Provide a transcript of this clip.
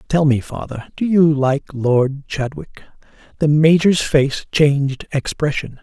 "Tell me, Father, do you like Lord Chadwick?" The Major's face changed expression.